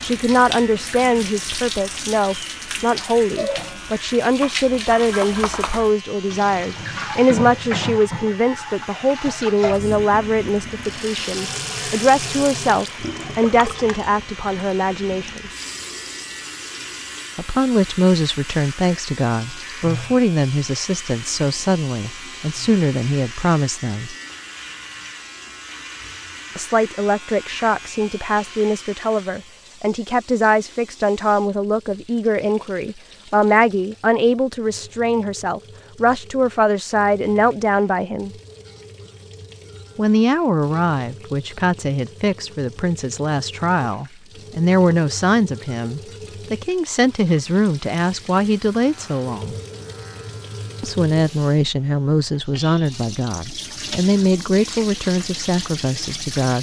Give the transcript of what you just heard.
She could not understand his purpose, no, not wholly, but she understood it better than he supposed or desired, inasmuch as she was convinced that the whole proceeding was an elaborate mystification, addressed to herself, and destined to act upon her imagination. Upon which Moses returned thanks to God for affording them his assistance so suddenly, and sooner than he had promised them. A slight electric shock seemed to pass through Mr. Tulliver, and he kept his eyes fixed on Tom with a look of eager inquiry, while Maggie, unable to restrain herself, rushed to her father's side and knelt down by him. When the hour arrived which Kotzebue had fixed for the prince's last trial, and there were no signs of him, the king sent to his room to ask why he delayed so long. Also in admiration how Moses was honored by God, and they made grateful returns of sacrifices to God